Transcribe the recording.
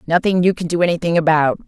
Nothing you can do anything about.